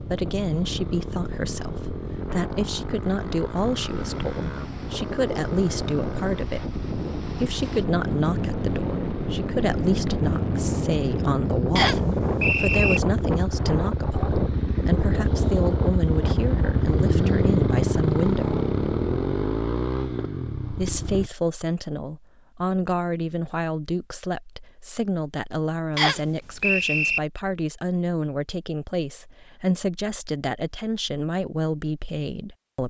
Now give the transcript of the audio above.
But again she bethought herself that if she could not do all she was told, she could at least do a part of it. If she could not knock at the door, she could at least knock, say, on the wall, for there was nothing else to knock upon, and perhaps the old woman would hear her and lift her in by some window. This faithful sentinel, on guard even while Duke slept, signalled that alarums and excursions by parties unknown were taking place, and suggested that attention might well be paid.